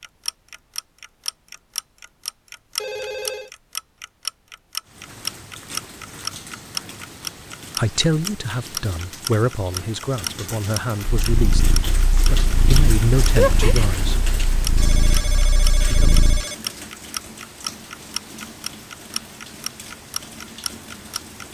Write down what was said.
I tell you to have done, whereupon his grasp upon her hand was released, but he made no attempt to rise.